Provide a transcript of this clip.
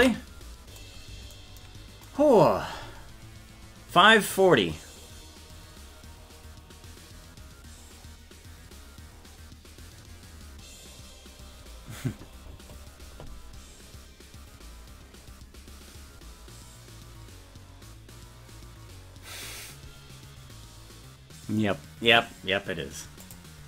Oh, 540. Yep, it is.